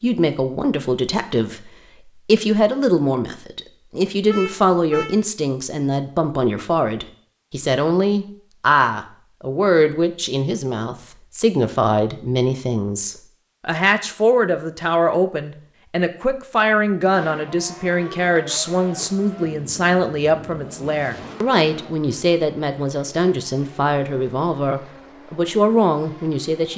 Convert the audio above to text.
You'd make a wonderful detective if you had a little more method, if you didn't follow your instincts and that bump on your forehead." He said only, "Ah," a word which, in his mouth, signified many things. A hatch forward of the tower opened, and a quick-firing gun on a disappearing carriage swung smoothly and silently up from its lair. Right when you say that Mademoiselle Stangerson fired her revolver, but you are wrong when you say that she